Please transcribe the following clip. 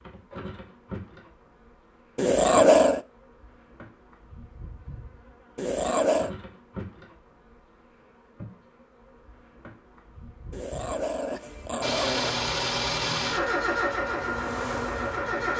(no speech)